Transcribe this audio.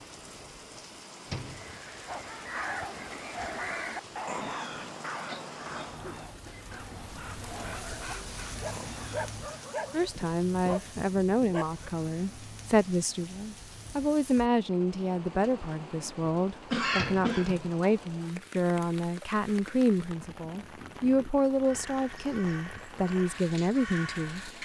First time I've ever known him off-color, said Vistula. I've always imagined he had the better part of this world that cannot be taken away from him. You're on the cat and cream principle. You a poor little starved kitten that he's given everything to.